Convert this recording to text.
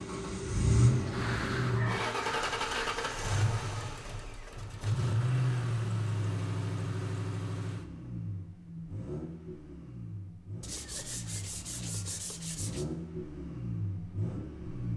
(no speech)